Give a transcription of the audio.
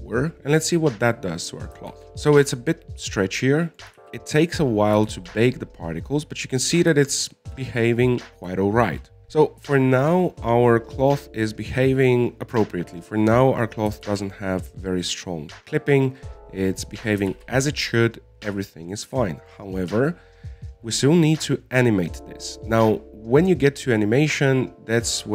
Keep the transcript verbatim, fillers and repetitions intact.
four, and let's see what that does to our cloth. So it's a bit stretchier. It takes a while to bake the particles, but you can see that it's behaving quite all right. So for now, our cloth is behaving appropriately. For now, our cloth doesn't have very strong clipping. It's behaving as it should. Everything is fine. However, we still need to animate this. Now, when you get to animation, that's